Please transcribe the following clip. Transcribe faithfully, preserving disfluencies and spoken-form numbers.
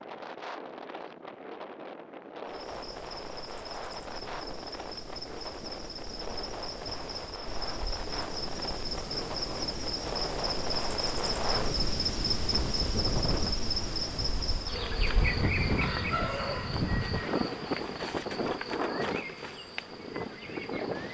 (no speech)